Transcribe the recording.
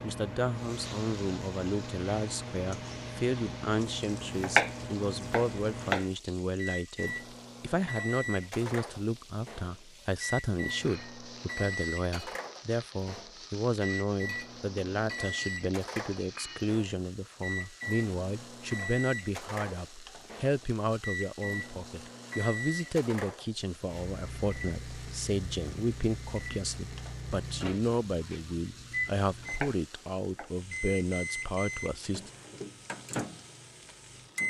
Mr. Durham's own room overlooked a large square filled with ancient trees. It was both well furnished and well lighted. "If I had not my business to look after, I certainly should," replied the lawyer. Therefore, he was annoyed that the latter should benefit to the exclusion of the former. Meanwhile, should Bernard be hard up, help him out of your own pocket. "You have visited in the kitchen for over a fortnight," said Jane, weeping copiously. "But you know, by the will, I have put it out of Bernard's power to assist."